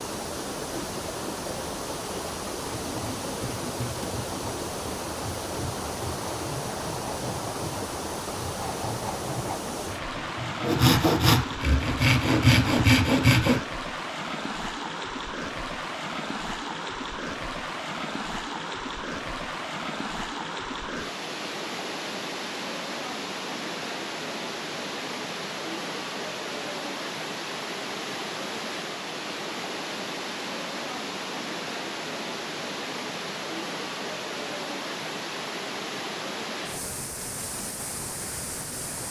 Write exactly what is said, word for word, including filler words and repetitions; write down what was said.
(no speech)